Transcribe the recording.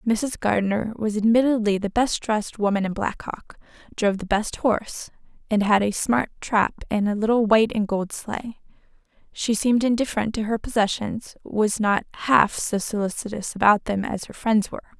Mrs. Gardner was admittedly the best-dressed woman in Black Hawk, drove the best horse, and had a smart trap and a little white and gold sleigh. She seemed indifferent to her possessions, was not half so solicitous about them as her friends were.